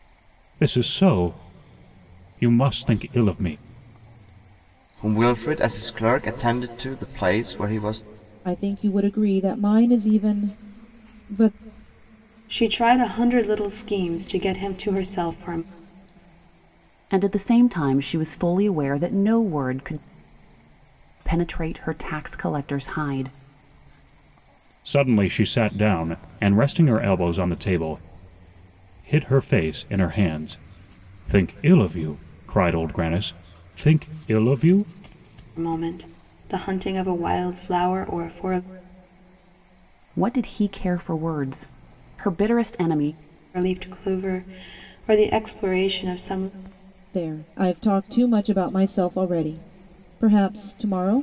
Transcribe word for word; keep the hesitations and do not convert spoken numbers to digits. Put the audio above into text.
This is so. You must think ill of me. Whom Wilfrid, as his clerk, attended to the place where he was. I think you would agree that mine is even... but... She tried a hundred little schemes to get him to herself for him. And at the same time she was fully aware that no word could penetrate her tax collector's hide. Suddenly she sat down, and resting her elbows on the table, hid her face in her hands. "Think ill of you," cried old Grannis. "Think ill of you?" A moment, the hunting of a wild flower or for a... What did he care for words? Her bitterest enemy... or leafed clover, or the exploration of some... There, I've talked too much about myself already. Perhaps tomorrow?